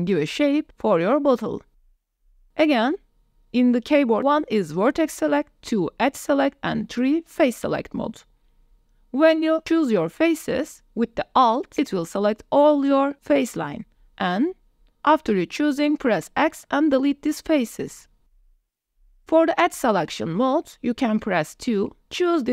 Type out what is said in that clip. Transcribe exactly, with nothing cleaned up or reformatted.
give a shape for your bottle. Again, in the keyboard, one is vertex select, two edge select, and three face select mode. When you choose your faces with the Alt, it will select all your face line, and after you choosing, press X and delete these faces. For the edge selection mode, you can press two, choose the